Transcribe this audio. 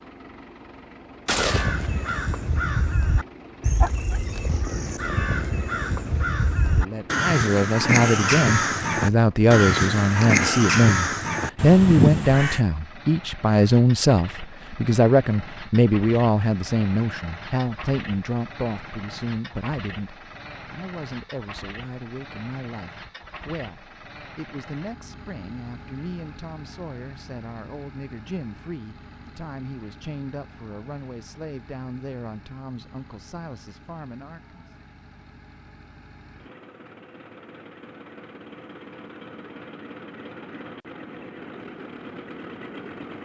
They let either of us have it again without the others was on hand to see it made. Then we went downtown, each by his own self, because I reckon maybe we all had the same notion. Hal Clayton dropped off pretty soon, but I didn't. I wasn't ever so wide awake in my life. Well, it was the next spring, after me and Tom Sawyer set our old nigger Jim free, the time he was chained up for a runaway slave down there on Tom's Uncle Silas's farm in Arkansas.